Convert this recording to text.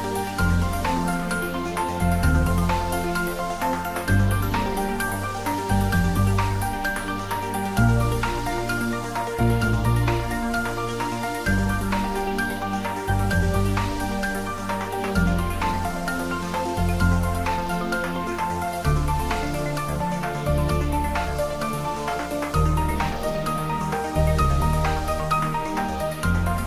(no speech)